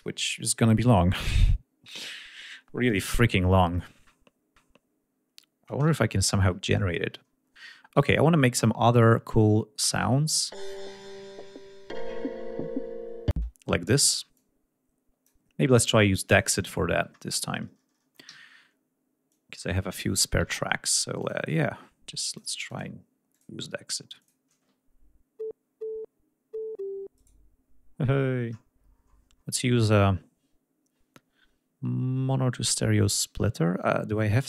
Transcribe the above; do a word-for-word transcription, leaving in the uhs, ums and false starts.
which is going to be long. Really freaking long. I wonder if I can somehow generate it. Okay, I want to make some other cool sounds. Like this. Maybe let's try use Dexit for that this time. Because I have a few spare tracks. So uh, yeah, just let's try and use Dexit. Hey. Let's use a mono to stereo splitter. Uh, do I have